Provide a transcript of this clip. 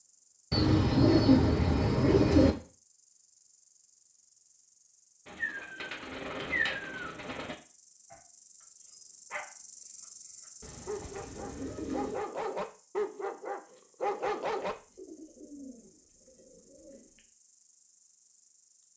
(no speech)